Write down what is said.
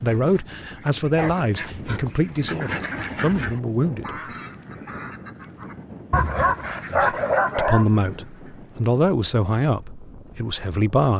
They rode as for their lives in complete disorder. Some of them were wounded. Upon the moat, and although it was so high up, it was heavily barred.